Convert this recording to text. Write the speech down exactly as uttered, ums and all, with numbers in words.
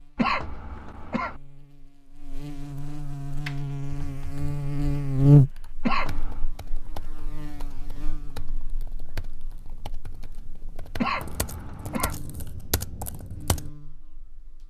(no speech)